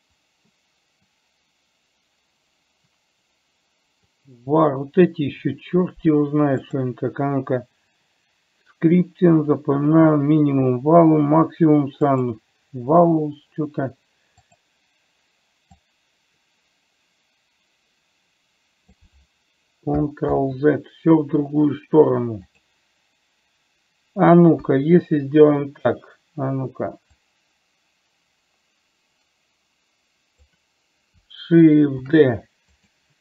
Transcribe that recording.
Вот эти еще черти узнают, что они как. А ну-ка. Скриптинг, запоминаю, минимум валу, максимум сан валу, что-то. Ctrl-Z, все в другую сторону. А ну-ка, если сделаем так, а ну-ка. Shift-D.